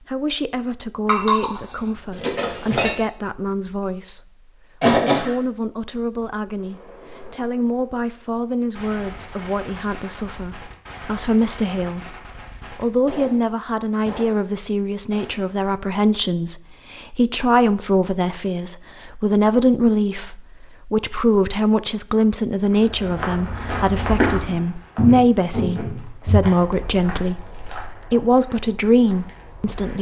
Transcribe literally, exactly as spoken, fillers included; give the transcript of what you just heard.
How was she ever to go away into comfort and forget that man's voice, with a tone of unutterable agony, telling more by far than his words of what he had to suffer? As for Mister Hale, although he had never had an idea of the serious nature of their apprehensions, he triumphed over their fears with an evident relief, which proved how much his glimpse into the nature of them had affected him. "Nay, Bessy," said Margaret gently, "it was but a dream." Instantly